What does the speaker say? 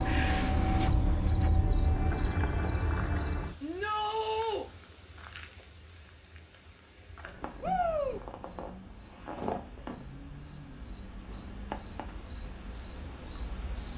No! Woo!